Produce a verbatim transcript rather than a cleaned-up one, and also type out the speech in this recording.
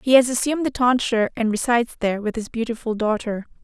He has assumed the tonsure and resides there with his beautiful daughter.